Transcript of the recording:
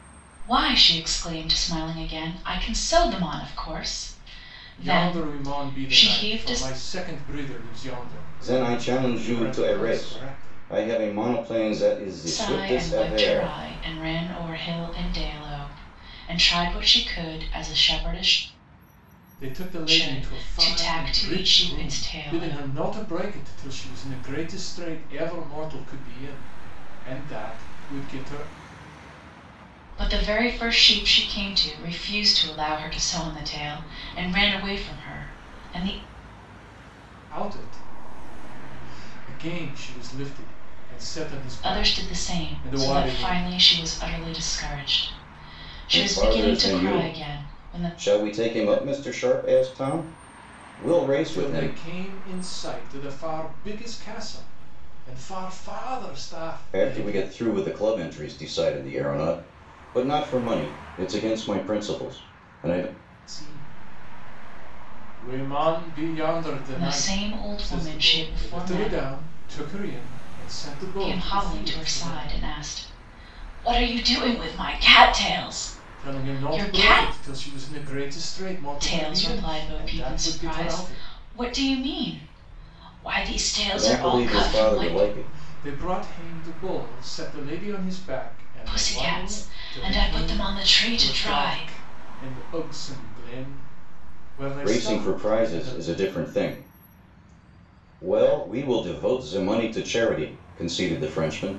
"Why," she exclaimed, smiling again, "I can sew them on, of course." Then she heaved a... My second breeder lives yonder. Then I challenge you to a race. I have a monoplane that is the swiftest ever. Sighed and wiped her eye, and ran over hill and dale, and tried what she could as a shepherdess they took the lady into a fine to tack to each sheep its tail, bidding her not to break it till she was in the greatest strait ever mortal could be in, and that would get her. But the very first sheep she came to refused to allow her to sew on the tail, and ran away from her, and the... Out it. Again she was lifted, and set on his back. Others did the same, so that finally she was utterly discouraged. She was beginning to cry again. Shall we take him up, Mr. Sharp? Asked Tom. We'll race with him. They came in sight to the far biggest castle, and far farther staff. After we get through with the club entries, decided the aeronaut. But not for money. It's against my principles. And I... See. We maun be yonder tonight. The same old woman she had before met down, took her in, and sent the boat came hobbling to her side and asked, "What are you doing with my cattails?" Telling him not to cat till she was in the greatest strait. Tails, replied Bo Peep in surprise. "What do you mean?" "Why, these tails are all cut from like... They brought him the bull, set the lady on his back, and pussycats, and I put them on the tree to dry. And the oaks and glen. Racing for prizes is a different thing. Well, we will devote the money to charity, conceded the Frenchman.